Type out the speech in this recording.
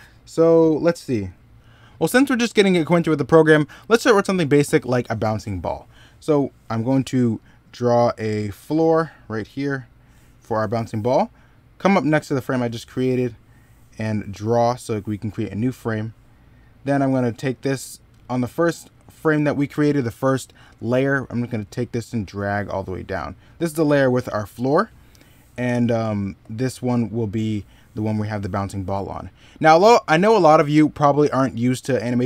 So let's see. Well, since we're just getting acquainted with the program, let's start with something basic like a bouncing ball. So I'm going to draw a floor right here for our bouncing ball. Come up next to the frame I just created and draw so we can create a new frame. Then I'm going to take this on the first frame that we created, the first layer. I'm going to take this and drag all the way down. This is the layer with our floor, and this one will be the one we have the bouncing ball on. Now, I know a lot of you probably aren't used to animation